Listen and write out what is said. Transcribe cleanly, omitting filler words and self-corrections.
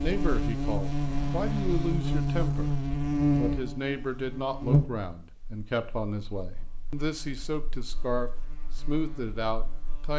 "Neighbor," he called, "why do you lose your temper?" But his neighbor did not look round, and kept on his way. In this he soaked his scarf, smoothed it out, tied